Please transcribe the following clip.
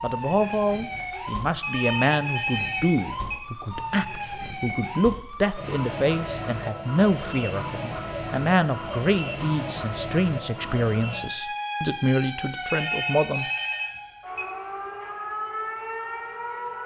But above all, he must be a man who could do, who could act, who could look death in the face and have no fear of him. A man of great deeds and strange experiences, suited merely to the trend of modern